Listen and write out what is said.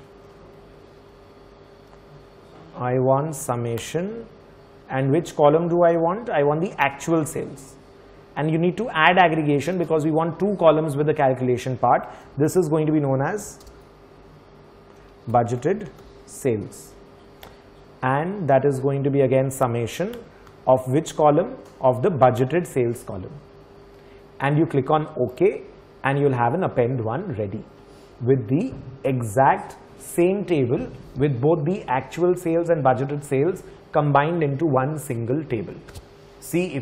I want summation, and which column do I want? I want the actual sales. And you need to add aggregation because we want 2 columns with the calculation part. This is going to be known as budgeted sales, and that is going to be again summation of which column? Of the budgeted sales column. And you click on OK, and you'll have an append one ready with the exact same table with both the actual sales and budgeted sales combined into one single table. See if